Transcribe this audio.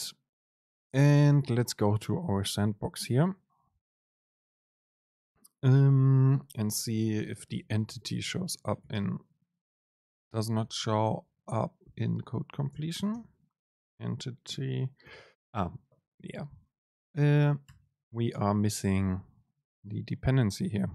And let's go to our sandbox here. And see if the entity shows up in, does not show up in code completion. Entity, yeah. We are missing the dependency here.